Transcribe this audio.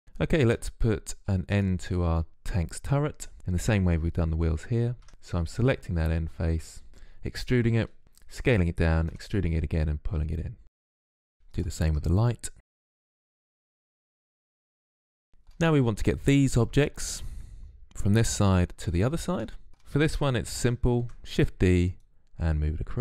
Okay, let's put an end to our tank's turret in the same way we've done the wheels here. So I'm selecting that end face, extruding it, scaling it down, extruding it again and pulling it in. Do the same with the light. Now we want to get these objects from this side to the other side. For this one it's simple, Shift D and move it across.